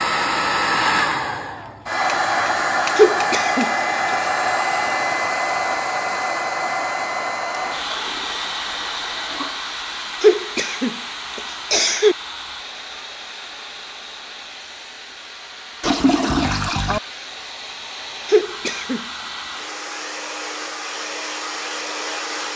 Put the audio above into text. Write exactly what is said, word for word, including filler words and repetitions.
(no speech)